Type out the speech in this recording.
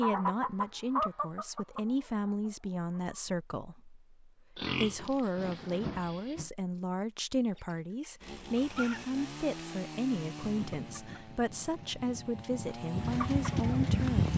He had not much intercourse with any families beyond that circle. His horror of late hours and large dinner parties made him unfit for any acquaintance but such as would visit him on his own terms.